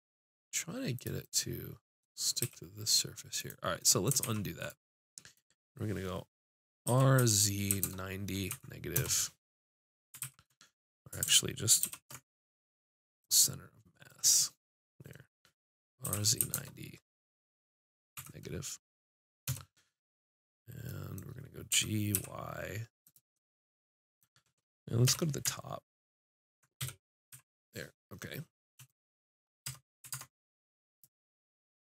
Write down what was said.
trying to get it to stick to this surface here. All right, so let's undo that. We're going to go RZ90 negative, or actually just center of mass there. RZ90 negative. And we're going to go GY. And let's go to the top. There, okay.